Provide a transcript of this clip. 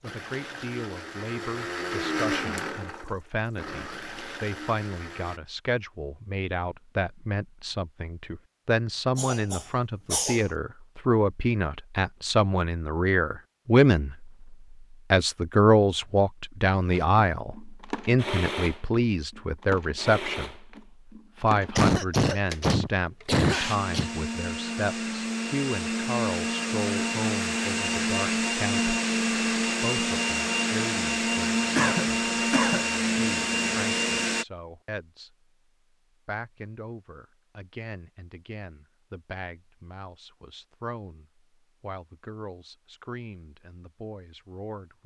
With a great deal of labor, discussion, and profanity, they finally got a schedule made out that meant something to. Then someone in the front of the theater threw a peanut at someone in the rear. Women, as the girls walked down the aisle, infinitely pleased with their reception. 500 men stamped in time with their steps. Hugh and Carl strolled home over the dark campus. Both of them dirty so heads. Back and over, again and again, the bagged mouse was thrown, while the girls screamed and the boys roared